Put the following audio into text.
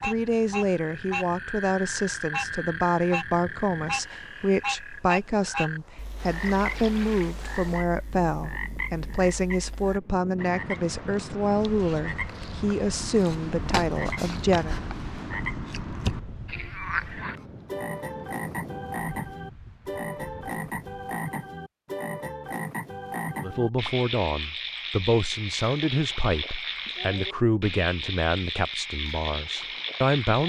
3 days later he walked without assistance to the body of Barcomas, which, by custom, had not been moved from where it fell, and placing his foot upon the neck of his erstwhile ruler, he assumed the title of Jeddah. Little before dawn, the boatswain sounded his pipe, and the crew began to man the capstan bars. "I'm bound